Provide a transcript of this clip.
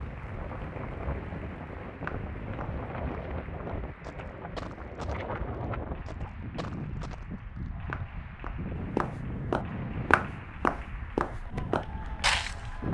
(no speech)